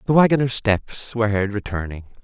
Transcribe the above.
The wagoner's steps were heard returning,